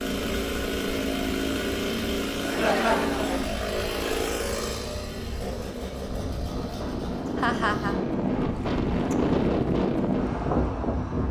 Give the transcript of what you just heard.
(no speech)